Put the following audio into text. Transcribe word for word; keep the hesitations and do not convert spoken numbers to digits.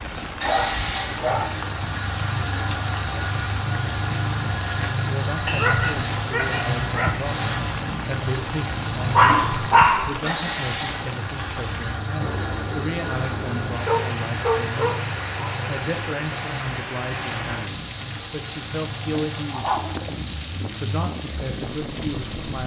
ability on the benefit of innocent children. Korea Alex on top of life children. Her differential and the life is hand, but she felt guilty, forgot to have a good view of my